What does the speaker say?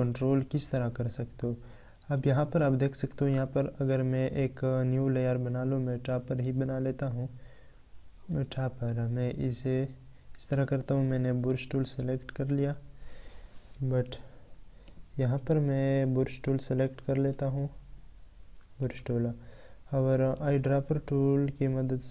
Control किस तरह कर सकते हो। अब यहाँ पर आप देख सकते हो, यहाँ पर अगर मैं एक न्यू लेयर बना लूँ, मैं ट्रैपर ही बना लेता हूँ। ट्रैपर मैं इसे इस तरह करता हूँ। मैंने बुश टूल सेलेक्ट कर लिया, बट यहाँ पर मैं बुश टूल सेलेक्ट कर लेता हूँ, बुश टूल। और आई ड्रॉपर टूल की मदद